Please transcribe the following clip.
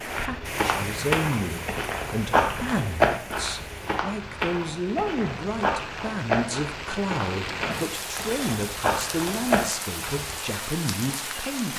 eyes only, and hands like those long bright bands of cloud that train across the landscape of Japanese painting.